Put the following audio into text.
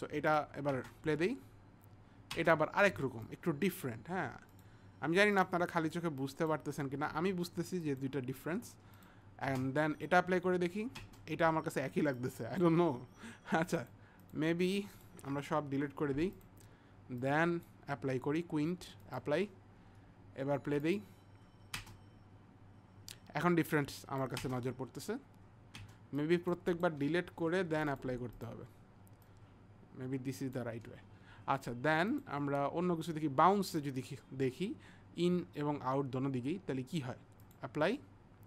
তো এটা এবার প্লে দিই, এটা আবার আরেক রকম, একটু ডিফারেন্ট। হ্যাঁ, আমি জানি না আপনারা খালি চোখে বুঝতে পারতেছেন কিনা, আমি বুঝতেছি যে দুইটা ডিফারেন্স। অ্যান্ড দেন এটা প্লে করে দেখি, এটা আমার কাছে একই লাগতেছে, আই ডোন্ট নো। আচ্ছা, মেবি আমরা সব ডিলিট করে দিই, দেন অ্যাপ্লাই করি, কুইন্ট অ্যাপ্লাই, এবার প্লে দিই। এখন ডিফারেন্স আমার কাছে নজর পড়তেছে। মেবি প্রত্যেকবার ডিলিট করে দেন অ্যাপ্লাই করতে হবে, maybe this is the right way. আচ্ছা, দেন আমরা অন্য কিছু দেখি, বাউন্সে যদি দেখি ইন এবং আউট দোনো দিকেই, তাহলে কী হয়, অ্যাপ্লাই,